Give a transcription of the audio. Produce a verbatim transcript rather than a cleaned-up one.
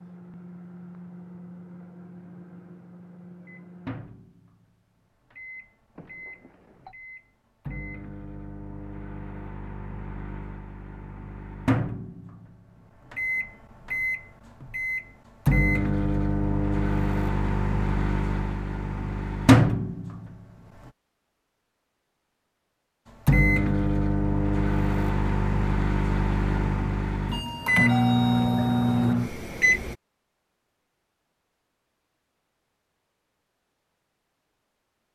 (no speech)